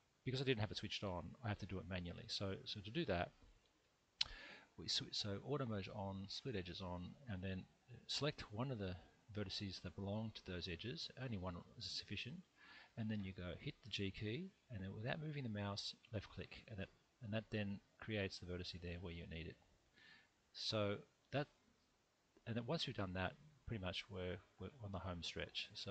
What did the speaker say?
because I didn't have it switched on, I have to do it manually. So to do that, we switch, so auto merge on, split edges on, and then select one of the vertices that belong to those edges. Only one is sufficient, and then you go hit the G key, and then without moving the mouse, left click, and that then creates the vertex there where you need it. So that, and then once you've done that, pretty much we're on the home stretch. So